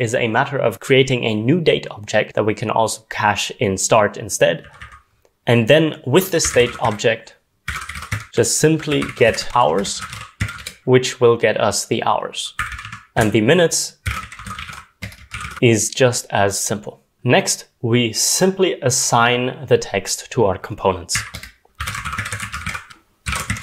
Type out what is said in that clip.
is a matter of creating a new date object that we can also cache in start instead. And then with this date object, just simply get hours, which will get us the hours. And the minutes is just as simple. Next, we simply assign the text to our components.